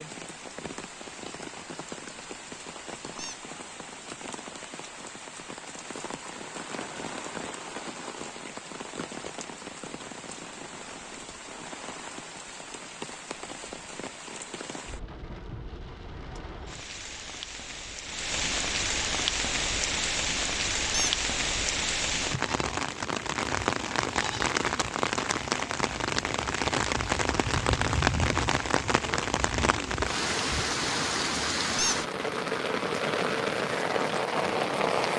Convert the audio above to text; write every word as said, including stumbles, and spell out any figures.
(no speech)